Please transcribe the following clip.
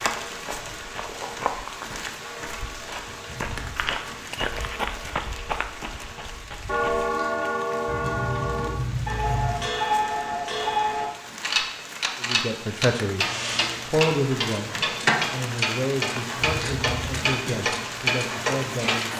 Get for treachery. Paul did it well, and his ways, his trust is not complete yet. He got the 12